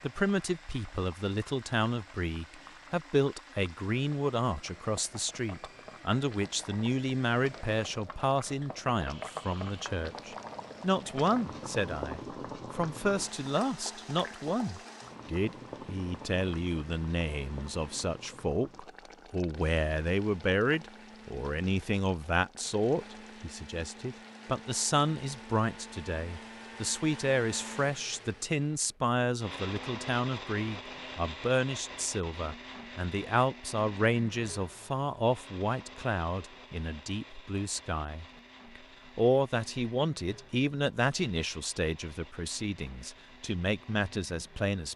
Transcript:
The primitive people of the little town of Brieg have built a greenwood arch across the street, under which the newly married pair shall pass in triumph from the church. "Not one," said I. "From first to last, not one." "Did he tell you the names of such folk, or where they were buried, or anything of that sort?" he suggested. "But the sun is bright today. The sweet air is fresh, the tin spires of the little town of Brieg are burnished silver, and the Alps are ranges of far-off white cloud in a deep blue sky." Or that he wanted, even at that initial stage of the proceedings, to make matters as plain as